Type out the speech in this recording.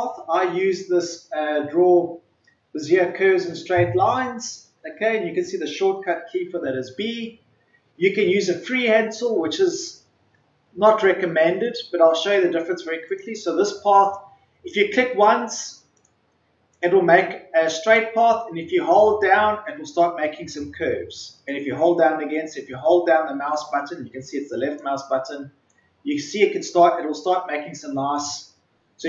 I use this draw Bezier curves and straight lines. Okay, and you can see the shortcut key for that is B. You can use a freehand tool, which is not recommended, but I'll show you the difference very quickly. So this path, if you click once, it will make a straight path, and if you hold down, it will start making some curves. And if you hold down again, so if you hold down the mouse button, you can see it's the left mouse button, you see it will start making some nice.